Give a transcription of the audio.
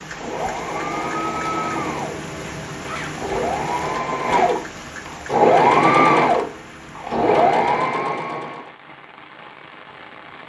(no speech)